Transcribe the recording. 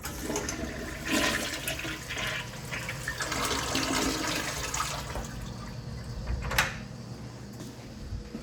(no speech)